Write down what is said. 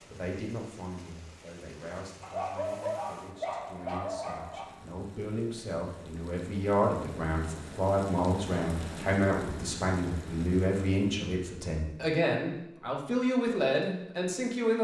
But they did not find him, though they roused the whole village to do an search. An old Bill himself, who knew every yard of the ground for 5 miles round, came out with the Spaniard, who knew every inch of it for 10. Again, I'll fill you with lead and sink you in the